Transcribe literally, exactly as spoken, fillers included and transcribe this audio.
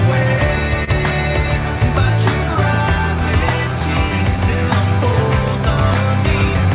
(no speech)